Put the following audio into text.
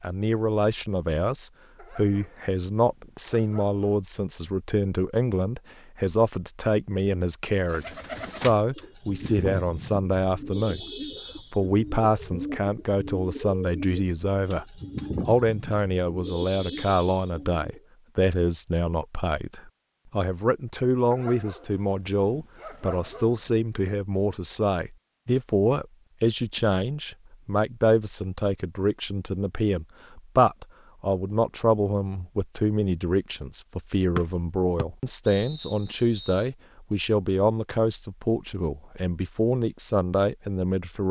a near relation of ours, who has not seen my lord since his return to England, has offered to take me in his carriage, so we set out on Sunday afternoon, for we parsons can't go till the Sunday duty is over. Old Antonio was allowed a carline a day, that is now not paid. I have written 2 long letters to my Jill, but I still seem to have more to say. Therefore, as you change, make Davison take a direction to Nepean, but I would not trouble him with too many directions, for fear of embroil. Stands, on Tuesday we shall be on the coast of Portugal, and before next Sunday in the Mediterranean.